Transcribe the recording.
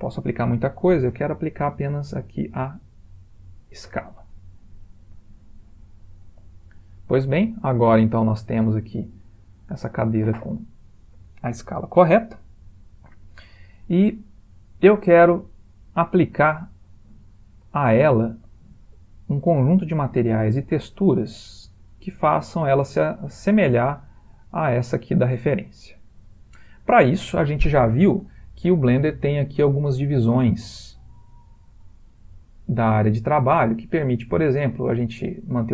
Posso aplicar muita coisa, eu quero aplicar apenas aqui a escala. Pois bem, agora então nós temos aqui essa cadeira com a escala correta. E eu quero aplicar a ela um conjunto de materiais e texturas que façam ela se assemelhar a essa aqui da referência. Para isso, a gente já viu que o Blender tem aqui algumas divisões da área de trabalho que permite, por exemplo, a gente manter